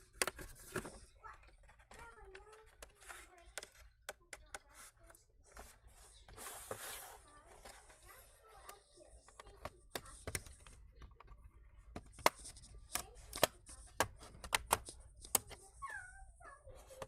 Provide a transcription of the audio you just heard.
(no speech)